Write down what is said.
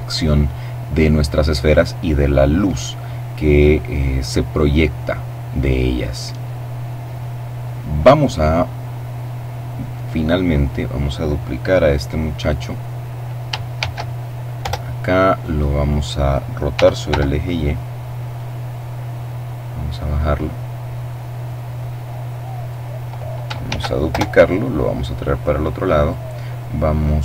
acción de nuestras esferas y de la luz que se proyecta de ellas. Finalmente vamos a duplicar a este muchacho. Acá lo vamos a rotar sobre el eje Y. Vamos a bajarlo. Vamos a duplicarlo, lo vamos a traer para el otro lado. Vamos